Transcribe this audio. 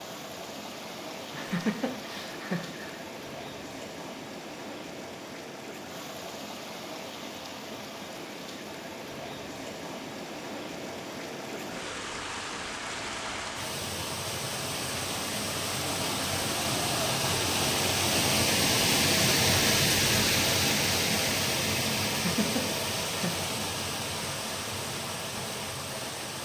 (no speech)